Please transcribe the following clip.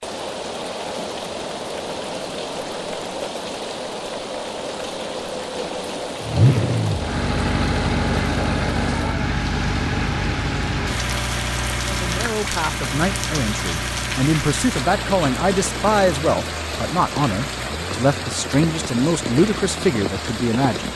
Path of knight-errantry, and in pursuit of that calling I despise wealth, but not honor, was left the strangest and most ludicrous figure that could be imagined.